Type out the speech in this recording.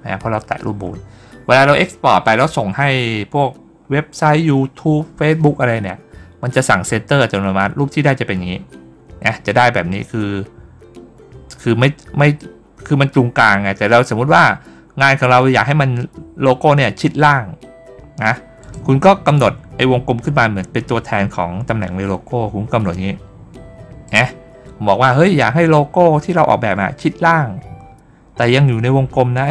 นะเพราะเราแตะรูปบูตเวลาเรา export ไปแล้วส่งให้พวกเว็บไซต์ YouTube Facebook อะไรเนี่ยมันจะสั่งเซนเตอร์อัตโนมัติรูปที่ได้จะเป็นอย่างนี้นะจะได้แบบนี้คือมันตรงกลางไงแต่เราสมมุติว่างานของเราอยากให้มันโลโก้เนี่ยชิดล่างนะคุณก็กำหนดไอ้วงกลมขึ้นมาเหมือนเป็นตัวแทนของตำแหน่งในโลโก้คุณกำหนดอย่างนี้นะบอกว่าเฮ้ยอยากให้โลโก้ที่เราออกแบบมาชิดล่างแต่ยังอยู่ในวงกลมนะ